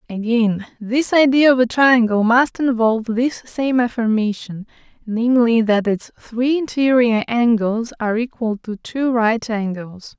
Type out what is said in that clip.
Again, this idea of a triangle must involve this same affirmation, namely that its 3 interior angles are equal to 2 right angles.